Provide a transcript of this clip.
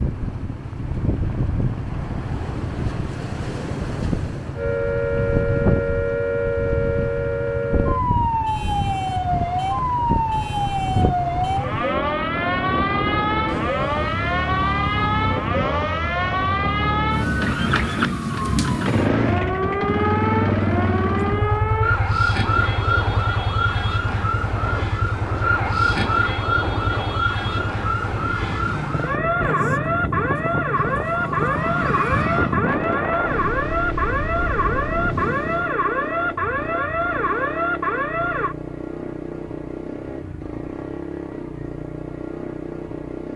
(no speech)